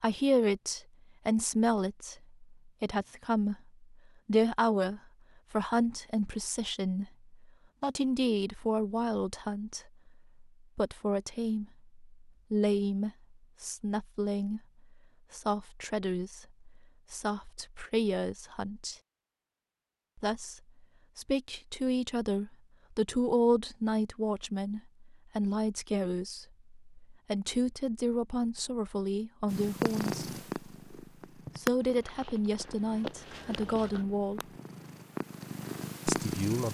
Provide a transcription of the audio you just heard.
I hear it and smell it. It hath come, their hour for hunt and procession, not indeed for a wild hunt, but for a tame, lame, snuffling, soft treaders, soft prayers hunt. Thus spake to each other the two old night watchmen and light scarers, and tooted thereupon sorrowfully on their horns. So did it happen yesternight at the garden wall. Vestibule of